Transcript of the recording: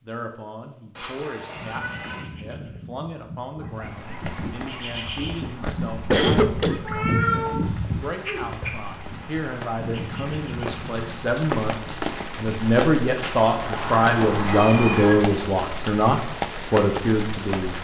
Thereupon he tore his cap from his head and flung it upon the ground, and then began beating himself. Great outcry. Here have I been coming to this place 7 months, and have never yet thought to try whether yonder door was locked or not. What appeared to be